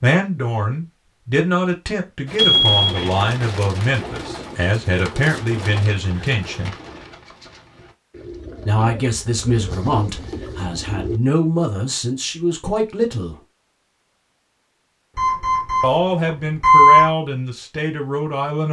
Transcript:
Van Dorn did not attempt to get upon the line above Memphis, as had apparently been his intention. Now I guess this Miss Grammont has had no mother since she was quite little. All have been corralled in the state of Rhode Island